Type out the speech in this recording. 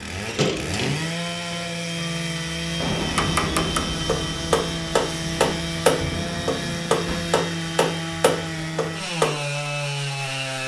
(no speech)